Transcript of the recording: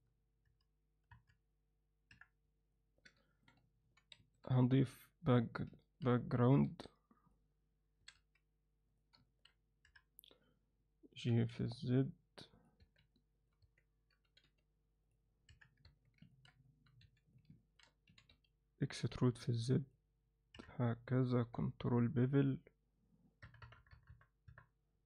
هنضيف باك جراوند GFZ اكسترود في الزد هكذا، كنترول بيفل